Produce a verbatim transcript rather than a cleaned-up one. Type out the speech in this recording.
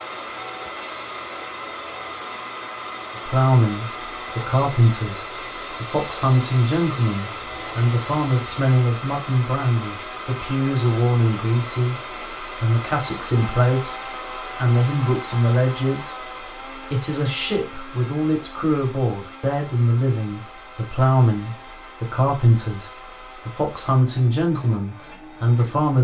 The ploughman, the carpenters, the fox-hunting gentlemen, and the farmers smelling of mud and bramble, the pews are worn and greasy, and the cassocks in place, and the hymn books on the ledges. It is a ship with all its crew aboard, dead and the living, the ploughmen, the carpenters, the fox-hunting gentlemen, and the farmers